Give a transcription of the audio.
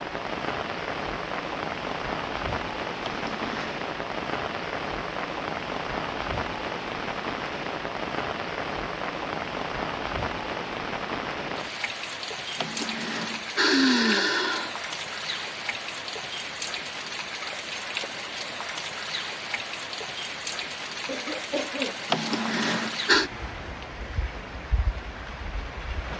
(no speech)